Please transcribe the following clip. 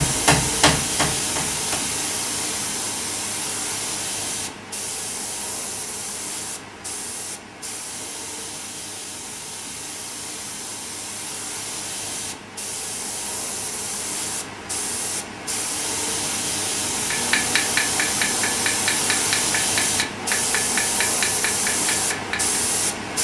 (no speech)